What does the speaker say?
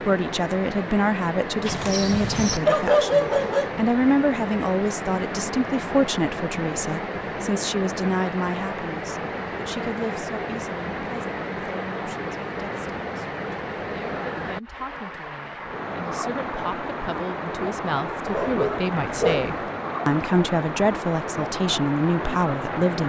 Toward each other it had been our habit to display only a tempered affection, and I remember having always thought it distinctly fortunate for Teresa, since she was denied my happiness, that she could live so easily and pleasantly without emotions of a devastating sort. There they began talking to one another, and the servant popped the pebble into his mouth to hear what they might say. I'm come to have a dreadful exultation in the new power that lived in